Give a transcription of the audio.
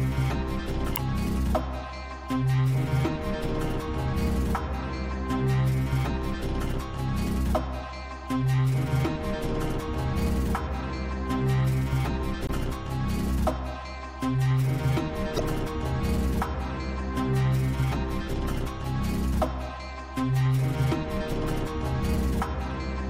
(no speech)